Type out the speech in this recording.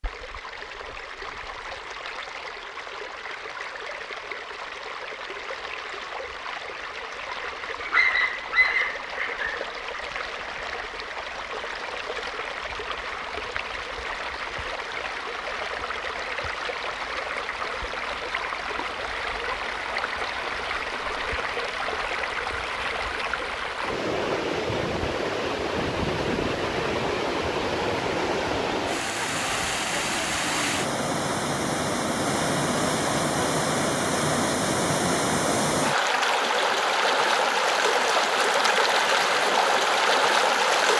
(no speech)